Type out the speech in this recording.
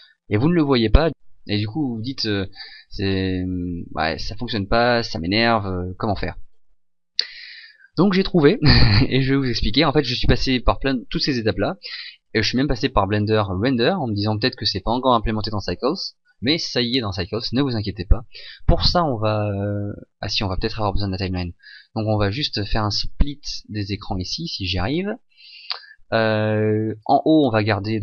et vous ne le voyez pas, et du coup vous vous dites ça fonctionne pas, ça m'énerve, comment faire? Donc j'ai trouvé et je vais vous expliquer. En fait, je suis passé par toutes ces étapes là, et je suis même passé par Blender Render en me disant peut-être que c'est pas encore implémenté dans Cycles, mais ça y est dans Cycles, ne vous inquiétez pas. Pour ça on va on va peut-être avoir besoin de la timeline, donc on va juste faire un split des écrans ici si j'y arrive. En haut on va garder